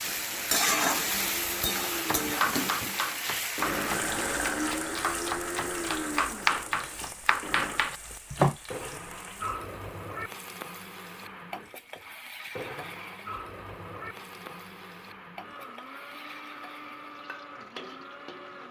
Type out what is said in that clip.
(no speech)